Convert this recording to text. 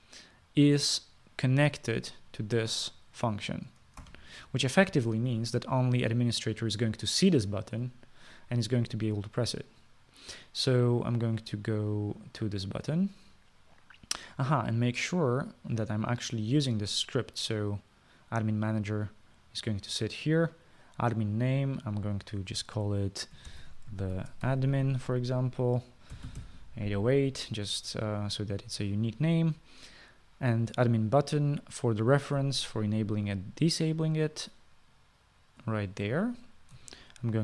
is connected to this function, which effectively means that only administrator is going to see this button and is going to be able to press it. So I'm going to go to this button, and make sure that I'm actually using this script. So admin manager is going to sit here. Admin name, I'm going to just call it the admin, for example, 808, just so that it's a unique name. And admin button for the reference for enabling and disabling it right there.